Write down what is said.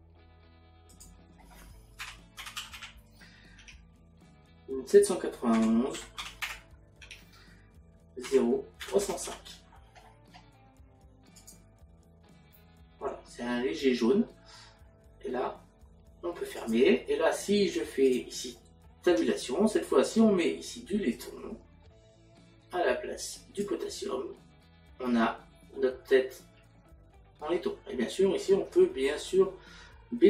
Une 791. 0, 305. Voilà, c'est un léger jaune. Et là, on peut fermer. Et là, si je fais ici tabulation, cette fois-ci, on met ici du laiton à la place du potassium. On a notre tête en laiton. Et bien sûr, ici, on peut bien sûr baisser